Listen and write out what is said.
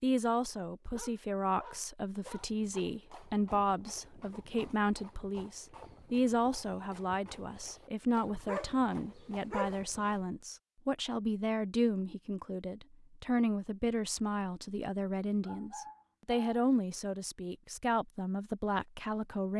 These also Pussy Ferox of the Fatizi and Bobs of the Cape-Mounted Police. These also have lied to us, if not with their tongue, yet by their silence. What shall be their doom, he concluded, turning with a bitter smile to the other Red Indians. They had only, so to speak, scalped them of the black calico ring